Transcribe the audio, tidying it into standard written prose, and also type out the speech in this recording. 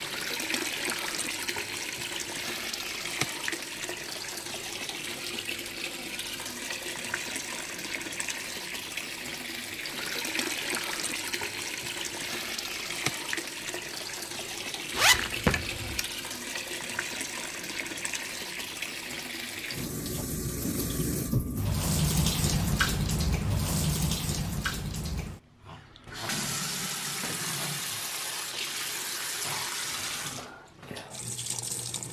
(no speech)